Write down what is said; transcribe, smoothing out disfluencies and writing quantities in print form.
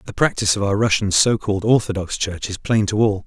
The practice of our Russian so-called Orthodox Church is plain to all.